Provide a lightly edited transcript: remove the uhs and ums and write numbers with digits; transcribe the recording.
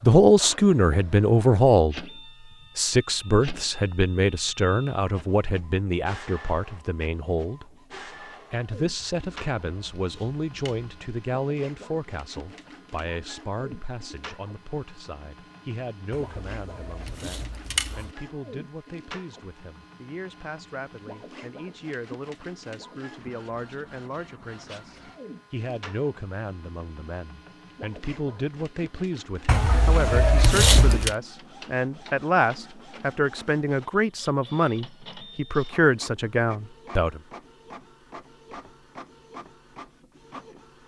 The whole schooner had been overhauled. 6 berths had been made astern out of what had been the after part of the main hold, and this set of cabins was only joined to the galley and forecastle by a sparred passage on the port side. He had no command among the men, and people did what they pleased with him. The years passed rapidly, and each year the little princess grew to be a larger and larger princess. He had no command among the men, and people did what they pleased with him. However, he searched for the dress, and, at last, after expending a great sum of money, he procured such a gown. Without him.